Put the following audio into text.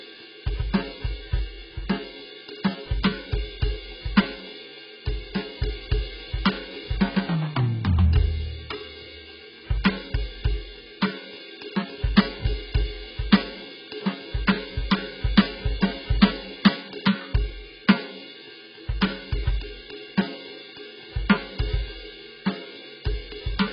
(no speech)